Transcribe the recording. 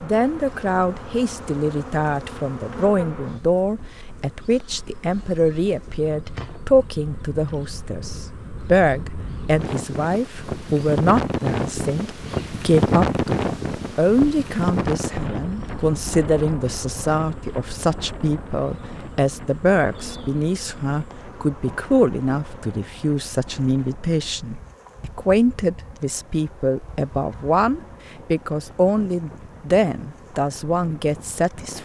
Then the crowd hastily retired from the drawing-room door, at which the emperor reappeared, talking to the hostess. Berg and his wife, who were not dancing, came up to him. Only Countess Helen, considering the society of such people as the Bergs beneath her, could be cruel enough to refuse such an invitation. Acquainted with people above one, because only then does one get satisfied